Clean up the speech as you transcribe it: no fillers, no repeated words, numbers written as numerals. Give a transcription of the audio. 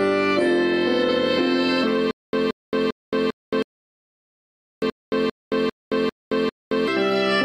(no speech)